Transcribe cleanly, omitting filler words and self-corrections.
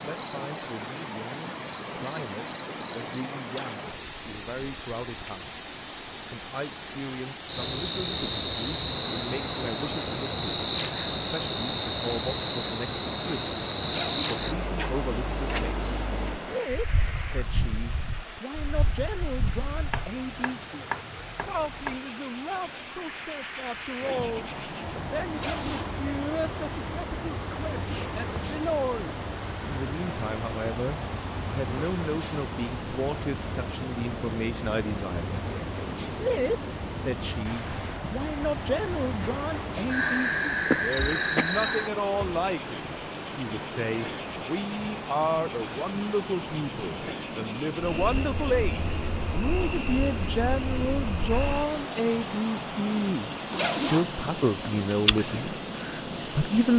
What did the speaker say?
let's find a medium climate or breeding grounds in very crowded towns. And I experienced some little difficulties in making my wishes understood, especially before multiple connecting trips. She completely overlooked the snakes. Snakes? Said she. Why not General John ABC? Talking is the last process after all. Then you can just dress as Executive Chef at Genoa. In the meantime, however, I had no notion of being thwarted touching the information I desired. Smith, said she, why not General John ABC? There is nothing at all like it, she would say. We are a wonderful people and live in a wonderful age. Oh, dear General John ABC. This still puzzled me, though, little. But even